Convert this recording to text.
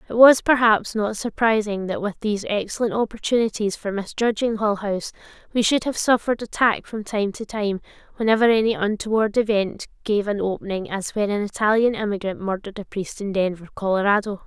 It was perhaps not surprising that with these excellent opportunities for misjudging Hull House, we should have suffered attack from time to time whenever any untoward event gave an opening, as when an Italian immigrant murdered a priest in Denver, Colorado.